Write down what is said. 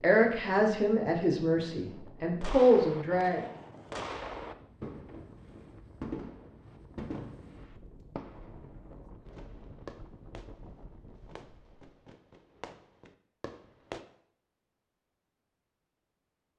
Eric has him at his mercy and pulls and drags.